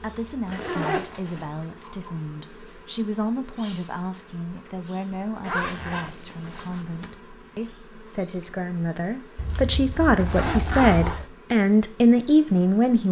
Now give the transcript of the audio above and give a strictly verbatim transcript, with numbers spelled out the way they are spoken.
At this announcement, Isabel stiffened. She was on the point of asking if there were no other advice from the convent, said his grandmother, but she thought of what he said, and in the evening when he